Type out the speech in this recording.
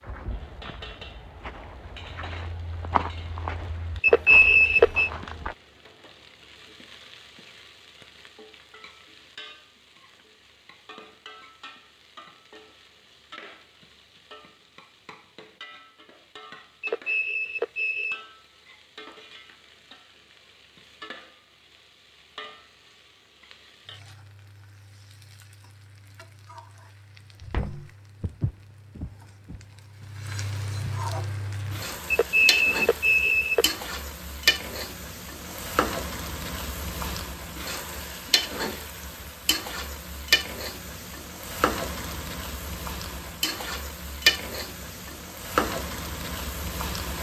(no speech)